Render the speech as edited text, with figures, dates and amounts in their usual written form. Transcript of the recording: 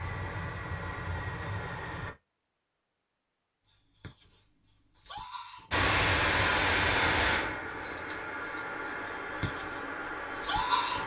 (no speech)